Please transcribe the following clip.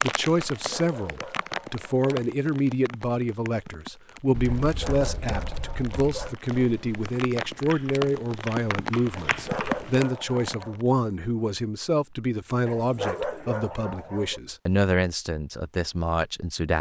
the choice of several to form an intermediate body of electors will be much less apt to convulse the community with any extraordinary or violent movements than the choice of one who was himself to be the final object of the public wishes. Another instance of this march in Sudan